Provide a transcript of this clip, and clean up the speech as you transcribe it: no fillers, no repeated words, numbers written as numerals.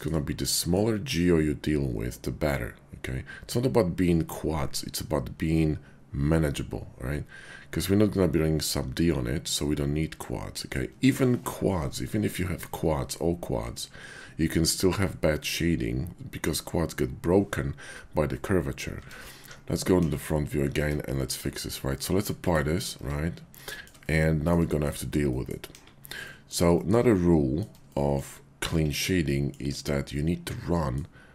gonna be the smaller geo you're dealing with, the better. Okay, it's not about being quads, it's about being manageable, right? Because we're not gonna be running sub D on it, so we don't need quads. Okay, even quads, even if you have quads, all quads, you can still have bad shading because quads get broken by the curvature. Let's go into the front view again and let's fix this, right? So let's apply this, right? And now we're gonna have to deal with it. So another rule of clean shading is that you need to run